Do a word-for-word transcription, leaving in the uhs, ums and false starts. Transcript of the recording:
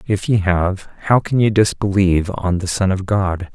If ye have, how can ye disbelieve on the Son of God?